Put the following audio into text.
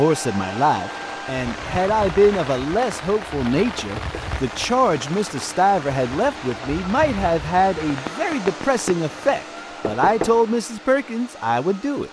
course of my life, and had I been of a less hopeful nature, the charge Mr. Stiver had left with me might have had a very depressing effect. But I told Mrs. Perkins I would do it.